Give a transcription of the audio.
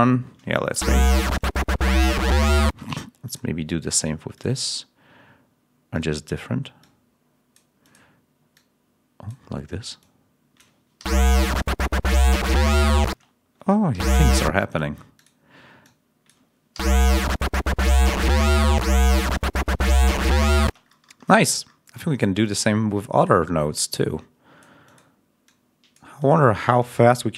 Yeah, let's maybe do the same with this, or just different. Oh, like this. Oh, things are happening. Nice. I think we can do the same with other notes too. I wonder how fast we